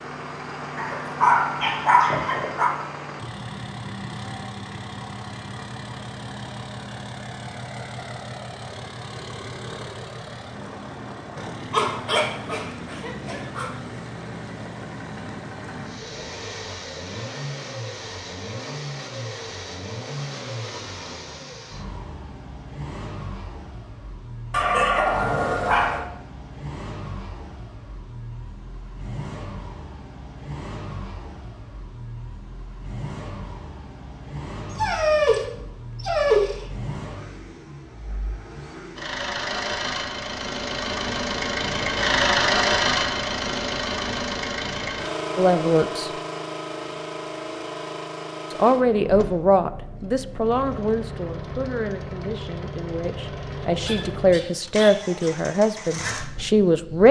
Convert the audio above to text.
Levels. It's already overwrought. This prolonged windstorm put her in a condition in which, as she declared hysterically to her husband, she was ready